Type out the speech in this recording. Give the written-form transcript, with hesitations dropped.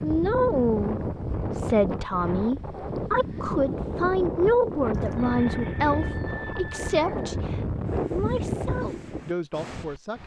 "No," said Tommy. "I could find no word that rhymes with elf except myself." Dozed off for a second.